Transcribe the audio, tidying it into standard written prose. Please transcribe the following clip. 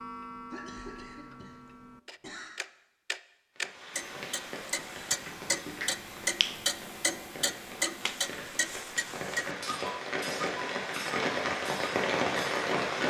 (no speech)